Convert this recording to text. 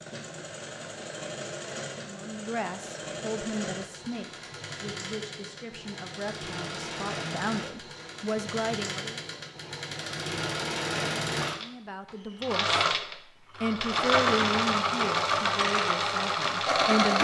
Among the grass told him that a snake, with which description of reptile Spot abounded, was gliding about the divorce, and preferred remaining here to avoid their suffering.